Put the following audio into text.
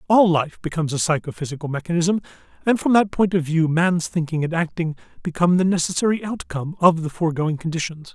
All life becomes a psychophysical mechanism, and from that point of view man's thinking and acting become the necessary outcome of the foregoing conditions.